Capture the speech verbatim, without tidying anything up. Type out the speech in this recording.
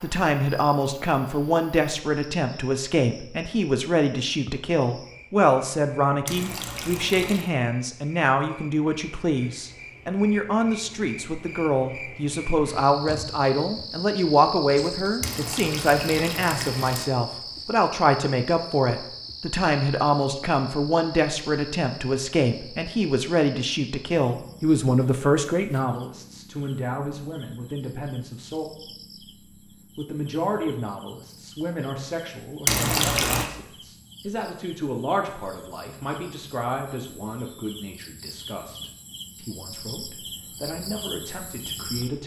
The time had almost come for one desperate attempt to escape, and he was ready to shoot to kill. "Well," said Ronicky, "we've shaken hands, and now you can do what you please. And when you're on the streets with the girl, do you suppose I'll rest idle and let you walk away with her? It seems I've made an ass of myself, but I'll try to make up for it." The time had almost come for one desperate attempt to escape, and he was ready to shoot to kill. He was one of the first great novelists to endow his women with independence of soul. With the majority of novelists, women are sexual or sexual opposites. His attitude to a large part of life might be described as one of good-natured disgust. He once wrote that I never attempted to create a